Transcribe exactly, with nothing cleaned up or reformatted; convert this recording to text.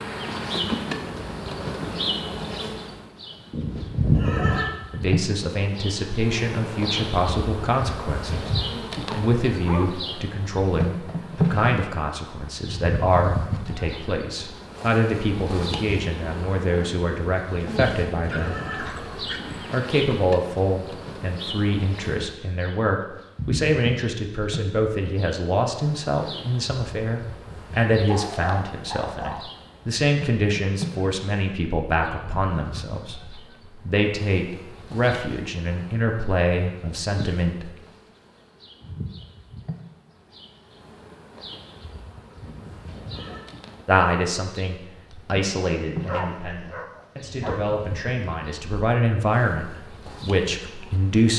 Basis of anticipation of future possible consequences, with a view to controlling the kind of consequences that are to take place. Neither the people who engage in them, nor those who are directly affected by them, are capable of full and free interest in their work. We say of an interested person both that he has lost himself in some affair and that he has found himself in it. The same conditions force many people back upon themselves. They take refuge in an interplay of sentiment side is something isolated and independent. It's to develop and train mind is to provide an environment which induces